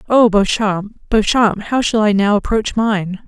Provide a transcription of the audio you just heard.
Oh, Beauchamp, how shall I now approach mine?